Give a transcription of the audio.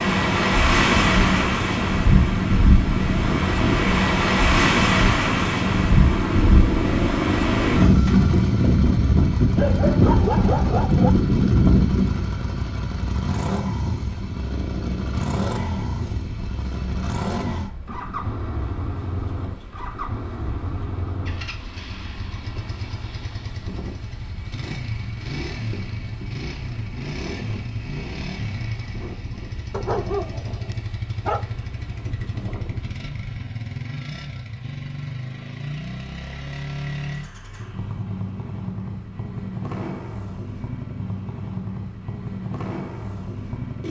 (no speech)